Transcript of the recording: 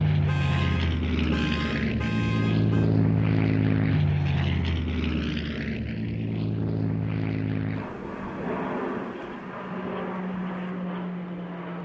(no speech)